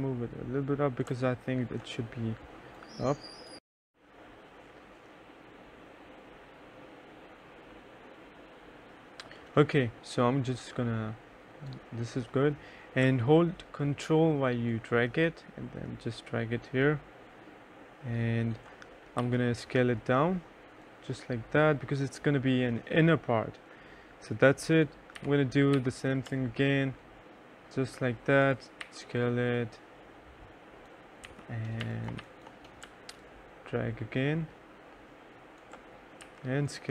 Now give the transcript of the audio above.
Move it a little bit up because I think it should be up. Okay, so I'm just gonna, this is good, and hold Control while you drag it, and then just drag it here, and I'm gonna scale it down just like that because it's gonna be an inner part. So that's it. I'm gonna do the same thing again, just like that, scale it and drag again and scale.